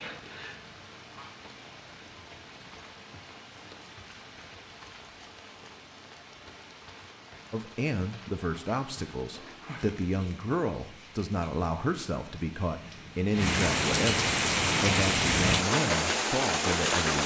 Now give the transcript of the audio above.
And the first obstacles, that the young girl does not allow herself to be caught in any trap whatever, and that the young men fall for the enemy's